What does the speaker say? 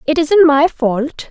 It isn't my fault.